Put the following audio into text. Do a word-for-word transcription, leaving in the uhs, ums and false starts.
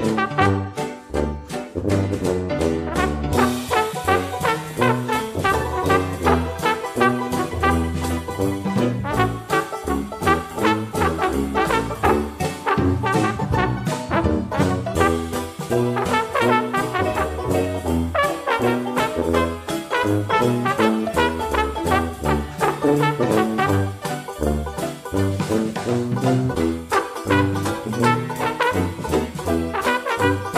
(no speech)